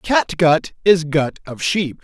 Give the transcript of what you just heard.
Catgut is gut of sheep.